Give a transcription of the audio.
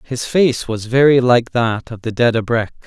His face was very like that of the dead Abrek.